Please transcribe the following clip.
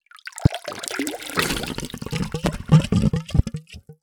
(no speech)